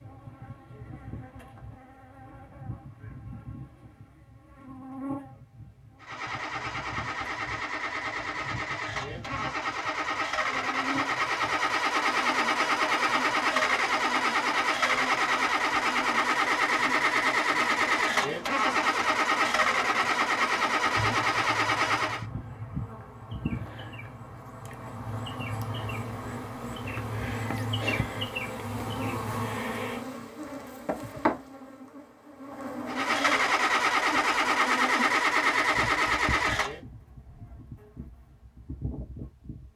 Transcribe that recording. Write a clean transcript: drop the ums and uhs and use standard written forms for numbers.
(no speech)